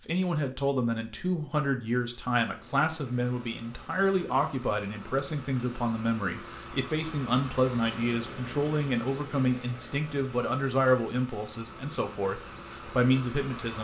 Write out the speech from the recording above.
If anyone had told them that in 200 years' time a class of men would be entirely occupied in impressing things upon the memory, effacing unpleasant ideas, controlling and overcoming instinctive but undesirable impulses, and so forth, by means of hypnotism,